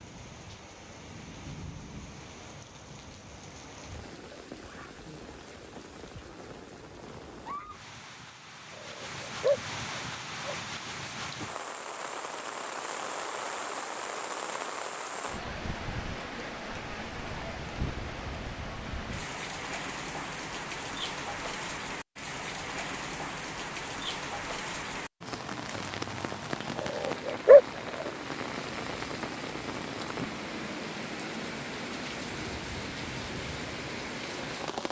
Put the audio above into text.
(no speech)